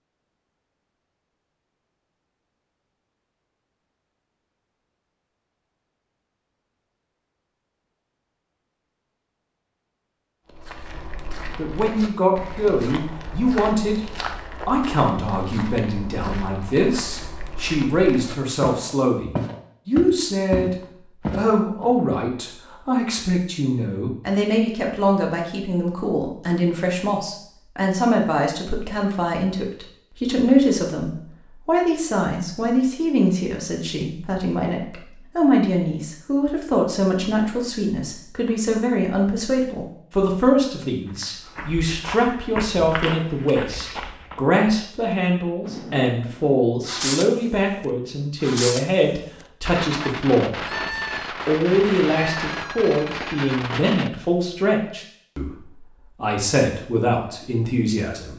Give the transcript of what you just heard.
But when you got going, you wanted... I can't argue bending down like this. She raised herself slowly. You said... Oh, all right. I expect you know. And they may be kept longer by keeping them cool and in fresh moss. And some advised to put camphire into it. He took notice of them. "Why these sighs? Why these heavings here?" said she, patting my neck. "Oh, my dear niece, who would have thought so much natural sweetness could be so very unpersuadable?" For the first of these, you strap yourself in at the waist, grasp the handles, and fall slowly backwards until your head touches the floor, all the elastic cords being then at full stretch. I said without enthusiasm.